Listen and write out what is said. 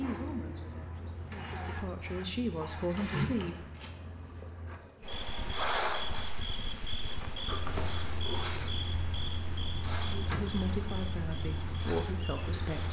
He was almost as anxious to take his departure as she was for him to leave. To his mortified vanity or his self-respect.